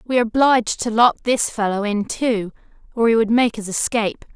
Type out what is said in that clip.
We are obliged to lock this fellow in too, or he would make his escape.